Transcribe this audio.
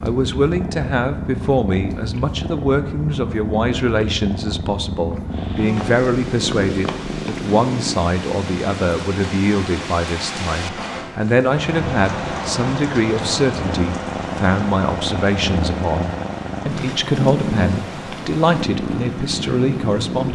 I was willing to have before me as much of the workings of your wise relations as possible, being verily persuaded that one side or the other would have yielded by this time, and then I should have had some degree of certainty found my observations upon, and each could hold a pen, delighted in epistolary correspondence.